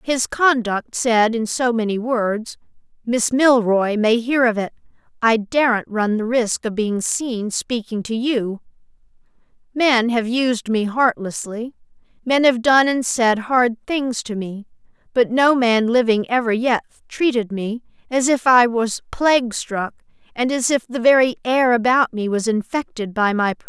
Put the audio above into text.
His conduct said in so many words, "Miss Milroy may hear of it. I daren't run the risk of being seen speaking to you. Men have used me heartlessly. Men have done and said hard things to me, but no man living ever yet treated me as if I was plague-struck and as if the very air about me was infected by my